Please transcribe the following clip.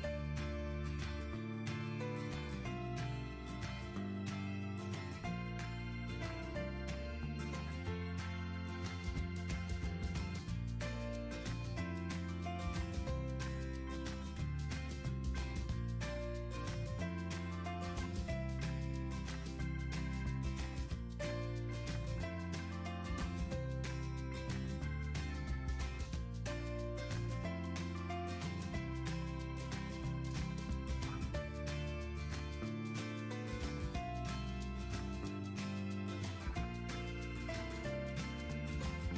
(no speech)